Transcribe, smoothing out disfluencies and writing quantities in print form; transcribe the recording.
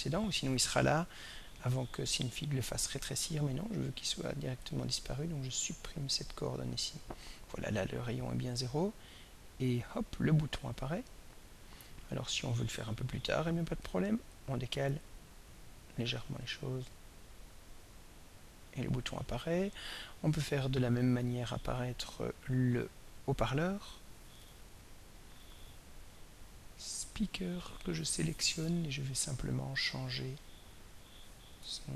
précédent, ou sinon il sera là avant que Synfig le fasse rétrécir, mais non, je veux qu'il soit directement disparu, donc je supprime cette coordonnée ici. Voilà, là le rayon est bien 0, et hop, le bouton apparaît. Alors si on veut le faire un peu plus tard, eh bien pas de problème, on décale légèrement les choses, et le bouton apparaît. On peut faire de la même manière apparaître le haut-parleur, speaker que je sélectionne, et je vais simplement changer son